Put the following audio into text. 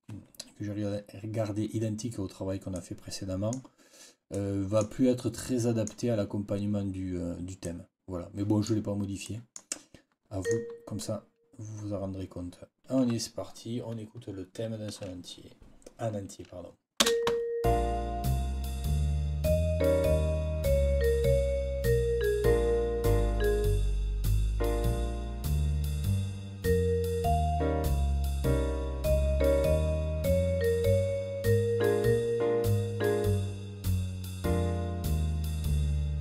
que j'ai regardé identique au travail qu'on a fait précédemment, va plus être très adapté à l'accompagnement du thème. Voilà, mais bon, je ne l'ai pas modifié. À vous, comme ça, vous vous en rendrez compte. Allez, c'est parti, on écoute le thème dans son entier. En entier, pardon.